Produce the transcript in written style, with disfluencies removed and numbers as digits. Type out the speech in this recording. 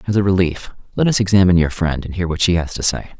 As a relief, let us examine your friend and hear what she has to say.